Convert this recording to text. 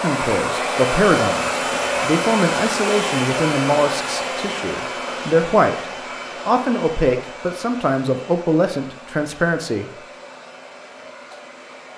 Pores, or perigonals. They form in isolation within the mollusk's tissue. They're white, often opaque, but sometimes of opalescent transparency.